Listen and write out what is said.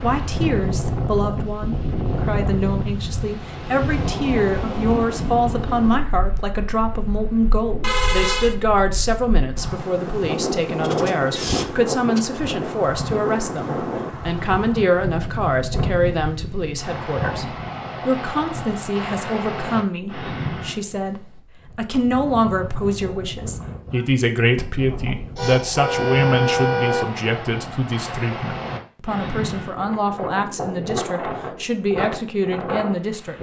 "Why tears, beloved one?" cried the gnome anxiously. "Every tear of yours falls upon my heart like a drop of molten gold." They stood guard several minutes before the police, taken unawares, could summon sufficient force to arrest them, and commandeer enough cars to carry them to police headquarters. "Your constancy has overcome me," she said. "I can no longer oppose your wishes." "It is a great pity that such women should be subjected to this treatment." "Upon a person for unlawful acts in the district should be executed in the district."